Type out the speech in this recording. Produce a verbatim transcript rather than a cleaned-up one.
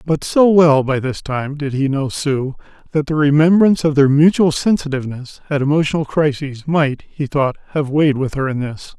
But so well by this time did he know Sue that the remembrance of their mutual sensitiveness at emotional crises might, he thought, have weighed with her in this.